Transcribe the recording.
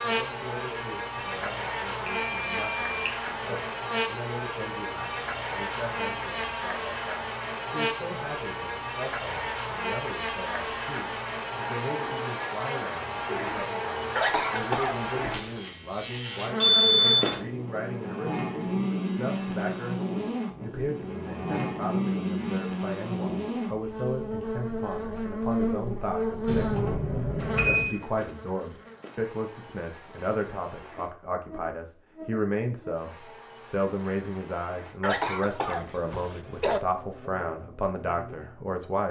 But memory can be lost, and preferences follow. They still happen for cell phones and memories for us too. If the world isn't flying around saving up memory, then what is engaging in lodging, watching, sleeping, reading, writing, and arithmetic? Just background noise. It appeared to me that he never thought of being observed by anyone, but was so intent upon it and upon his own thoughts and predictions as to be quite absorbed. Traffic was dismissed, and other topics occupied us. He remained so, seldom raising his eyes, unless to rest them for a moment with a thoughtful frown upon the doctor or his wife.